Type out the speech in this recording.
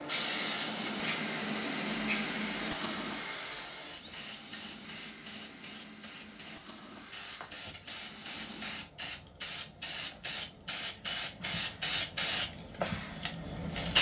(no speech)